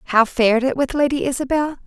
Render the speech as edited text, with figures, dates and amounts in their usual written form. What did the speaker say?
How fared it with Lady Isabel?